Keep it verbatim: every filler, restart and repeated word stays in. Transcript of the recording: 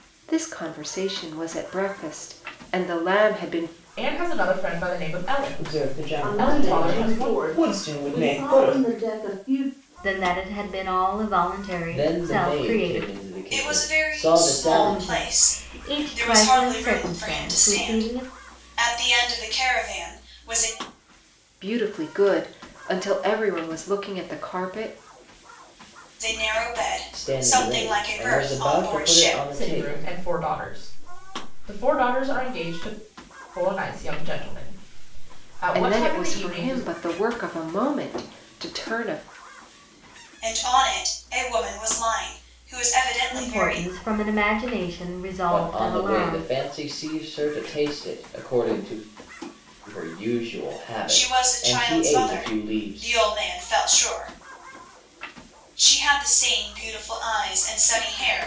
This conversation was at breakfast, and the lamb had been... Anne has another friend by the name of Ellen. Observed the gentleman. Ellen Toller has one. Would soon would make. Then that it had been all a voluntary, self-created. It was a very small place. Each there was hardly room for him to stand. At the end of the caravan was a... beautifully good, until everyone was looking at the carpet. A narrow bed, Stand something like a berth on board ship. Sitting room and four daughters. The four daughters are engaged to four nice young gentlemen. At and then it was for him but the work of a moment to turn a... And on it a woman was lying, who was evidently very... from an imagination resolved on the way the fancy seized her to taste it, according to her usual habit. She was the child's mother, the old man felt sure. She had the same beautiful eyes and sunny hair